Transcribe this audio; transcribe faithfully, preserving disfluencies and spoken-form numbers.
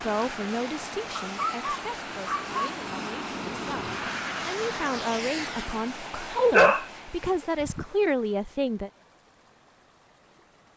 So, for no distinction except for spirit of nature itself, and we found our race upon color, because that is clearly a thing that